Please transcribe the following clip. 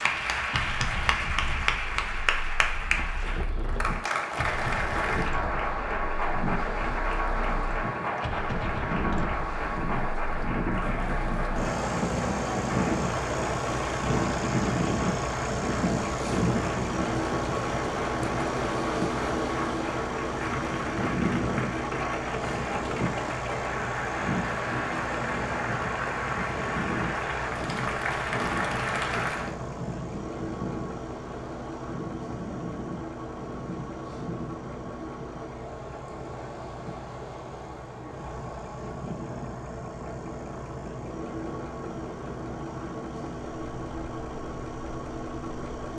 (no speech)